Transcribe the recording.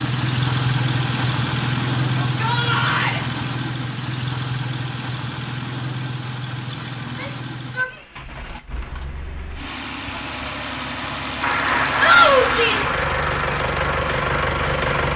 (no speech)